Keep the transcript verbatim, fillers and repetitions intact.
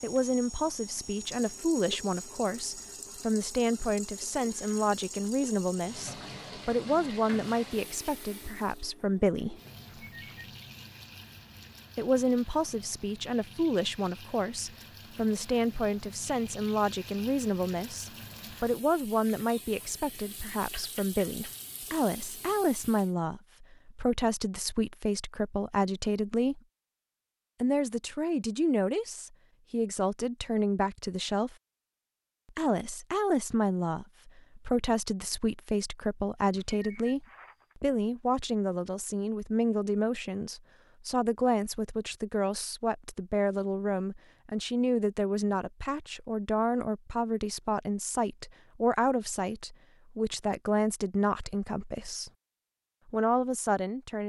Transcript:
It was an impulsive speech, and a foolish one, of course, from the standpoint of sense and logic and reasonableness, but it was one that might be expected, perhaps, from Billy. It was an impulsive speech, and a foolish one, of course, from the standpoint of sense and logic and reasonableness, but it was one that might be expected, perhaps, from Billy. "Alice, Alice, my love," protested the sweet-faced cripple agitatedly. "And there's the tray, did you notice?" he exulted, turning back to the shelf. "Alice, Alice, my love," protested the sweet-faced cripple agitatedly. Billy, watching the little scene with mingled emotions, saw the glance with which the girl swept the bare little room, and she knew that there was not a patch or darn or poverty spot in sight, or out of sight, which that glance did not encompass. When all of a sudden, turning